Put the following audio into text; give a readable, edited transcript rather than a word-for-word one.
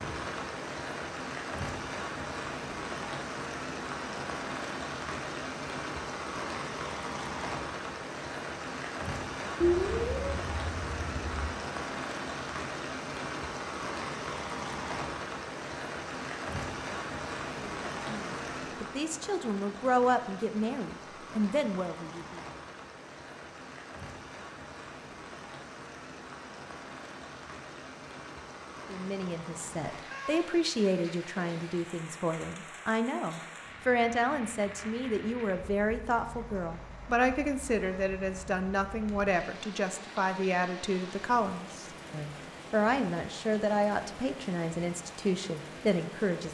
But these children will grow up and get married, and then where will you be? Minion has said. They appreciated your trying to do things for them. I know, for Aunt Ellen said to me that you were a very thoughtful girl. But I could consider that it has done nothing whatever to justify the attitude of the colonists. For I am not sure that I ought to patronize an institution that encourages